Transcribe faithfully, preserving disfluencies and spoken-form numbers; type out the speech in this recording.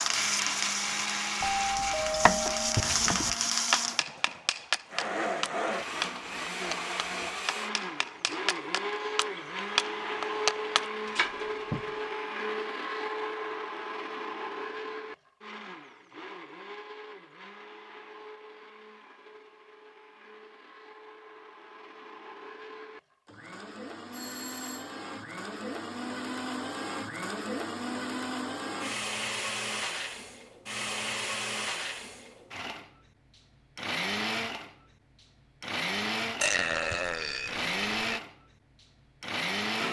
(no speech)